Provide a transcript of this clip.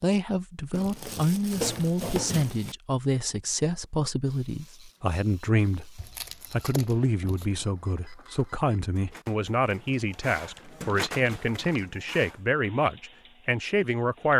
they have developed only a small percentage of their success possibilities. I hadn't dreamed. I couldn't believe you would be so good, so kind to me. It was not an easy task, for his hand continued to shake very much, and shaving required